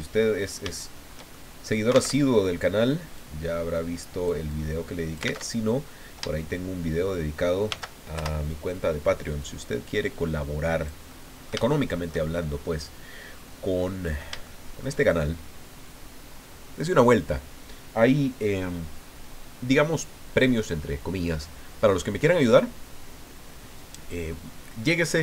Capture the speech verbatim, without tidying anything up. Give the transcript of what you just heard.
usted es, es seguidor asiduo del canal, ya habrá visto el video que le dediqué. Si no, por ahí tengo un video dedicado a mi cuenta de Patreon. Si usted quiere colaborar, económicamente hablando, pues, con, con este canal, dése una vuelta. Hay, eh, digamos, premios entre comillas para los que me quieran ayudar. Eh, lléguese